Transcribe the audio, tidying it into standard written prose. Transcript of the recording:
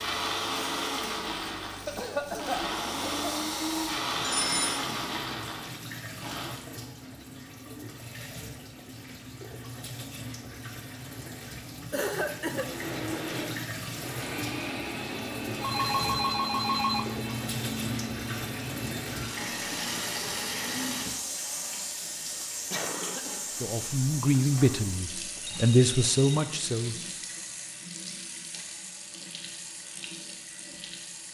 Often grieving bitterly, and this was so much so